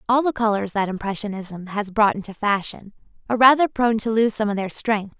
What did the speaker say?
All the colors that Impressionism has brought into fashion are rather prone to lose some of their strength